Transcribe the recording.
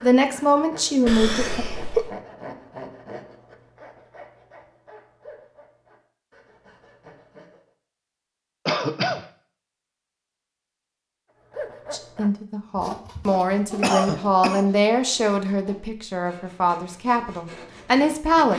The next moment, she removed the... into the hall, more into the great hall, and there showed her the picture of her father's capital and his palace.